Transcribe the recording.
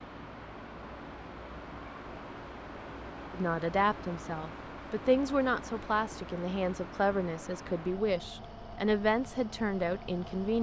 Did not adapt himself, but things were not so plastic in the hands of cleverness as could be wished, and events had turned out inconvenient.